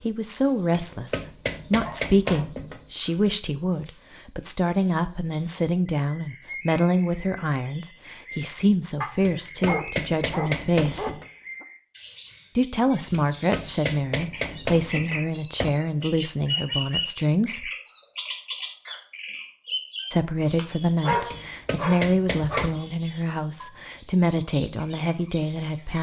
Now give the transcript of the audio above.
He was so restless, not speaking she wished he would, but starting up and then sitting down and meddling with her irons. He seemed so fierce, too, to judge from his face. "Do tell us, Margaret," said Mary, placing her in a chair and loosening her bonnet strings. Separated for the night, and Mary was left alone in her house to meditate on the heavy day that had passed.